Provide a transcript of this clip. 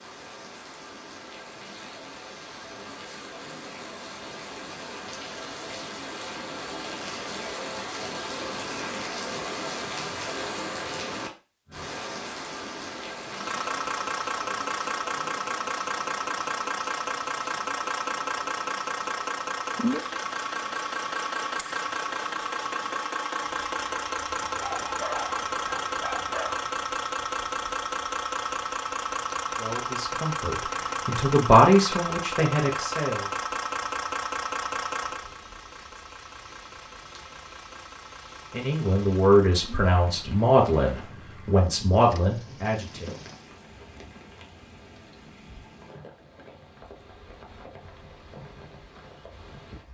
Discomfort until the bodies from which they had exhaled in England the word is pronounced maudlin, whence maudlin adjective.